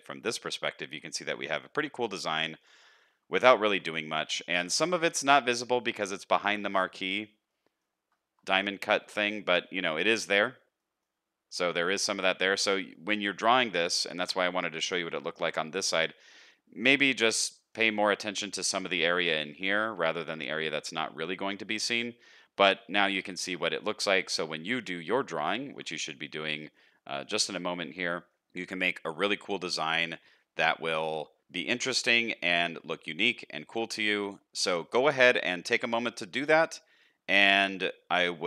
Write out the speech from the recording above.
From this perspective, you can see that we have a pretty cool design without really doing much. And some of it's not visible because it's behind the marquee diamond cut thing, but you know, it is there. So there is some of that there. So when you're drawing this, and that's why I wanted to show you what it looked like on this side, maybe just pay more attention to some of the area in here rather than the area that's not really going to be seen. But now you can see what it looks like. So when you do your drawing, which you should be doing just in a moment here, you can make a really cool design that will be interesting and look unique and cool to you. So go ahead and take a moment to do that. And I would